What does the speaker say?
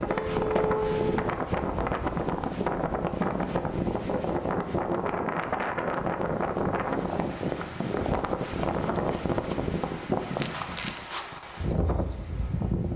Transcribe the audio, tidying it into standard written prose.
(no speech)